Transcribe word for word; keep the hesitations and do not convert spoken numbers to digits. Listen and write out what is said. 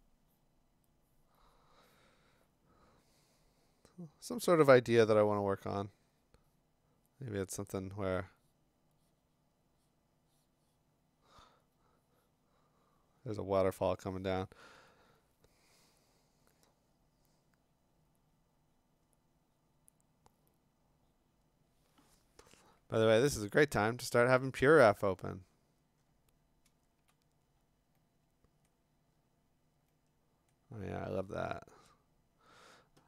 Some sort of idea that I want to work on. Maybe it's something where there's a waterfall coming down. By the way, this is a great time to start having PureRef open. Oh yeah, I love that.